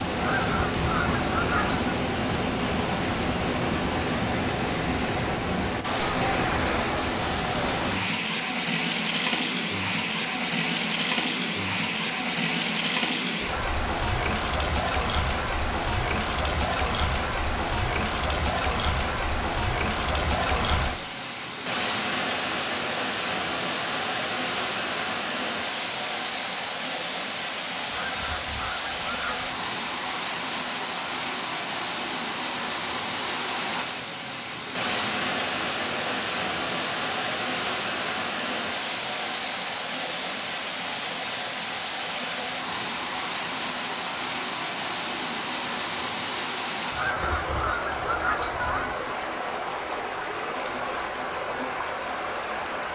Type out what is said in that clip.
(no speech)